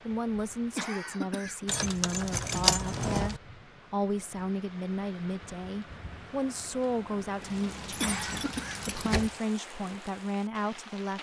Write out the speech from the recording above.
When one listens to its never-ceasing murmur far out there, always sounding at midnight and midday, one's soul goes out to meet the chanting, the pine-fringed point that ran out to the left